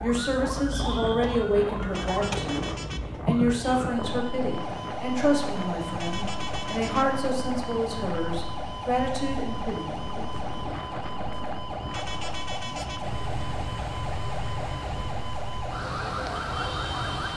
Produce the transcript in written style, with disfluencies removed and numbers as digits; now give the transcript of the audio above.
Your services have already awakened her gratitude, and your sufferings her pity. And trust me, my friend, in a heart so sensible as hers, gratitude and pity.